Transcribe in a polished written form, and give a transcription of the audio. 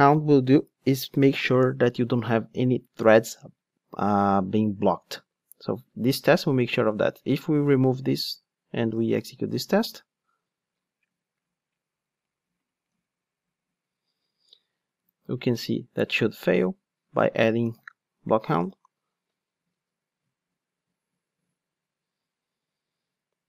will do is make sure that you don't have any threads being blocked. So this test will make sure of that. If we remove this and we execute this test, you can see that should fail by adding Blockhound.